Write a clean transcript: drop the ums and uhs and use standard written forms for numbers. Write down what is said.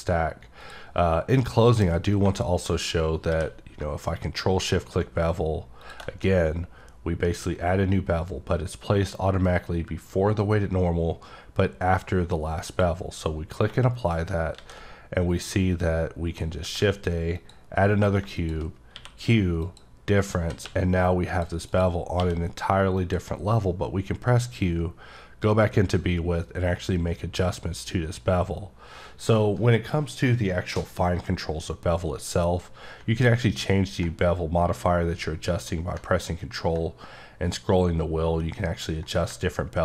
stack. In closing, I do want to also show that, if I Control-Shift-Click bevel, again, we basically add a new bevel, but it's placed automatically before the weighted normal, but after the last bevel. So we click and apply that, and we see that we can just Shift-A, add another cube, Q, difference, and now we have this bevel on an entirely different level, but we can press Q, go back into B-Width, and actually make adjustments to this bevel. So when it comes to the actual fine controls of bevel itself, you can actually change the bevel modifier that you're adjusting by pressing Control and scrolling the wheel. You can actually adjust different bevel